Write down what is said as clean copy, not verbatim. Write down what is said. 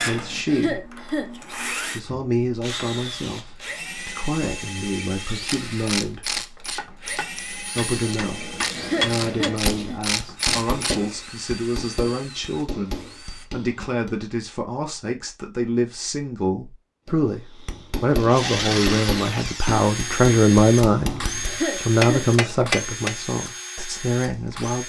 It's she. She saw me as I saw myself. Quiet in me, my perceived mind. Opened her mouth. Nodded my ass. Our uncles consider us as their own children, and declare that it is for our sakes that they live single. Truly, whenever of the Holy Realm I had the power to treasure in my mind, shall now become the subject of my song, searing as wild